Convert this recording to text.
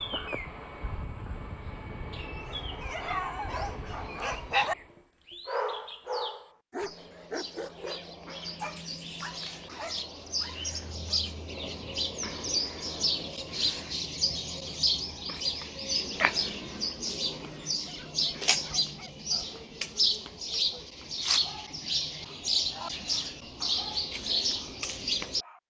(no speech)